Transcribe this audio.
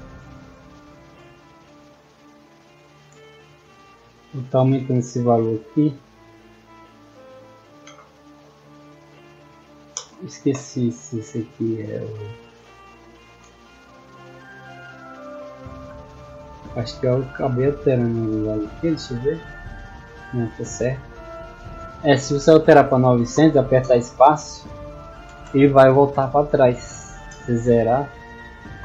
Vou estar aumentando esse valor aqui. Esqueci se esse aqui é o... Acho que eu acabei alterando o valor aqui, deixa eu ver. Não, tá certo. Se você alterar para 900 e apertar espaço, ele vai voltar para trás. Se zerar,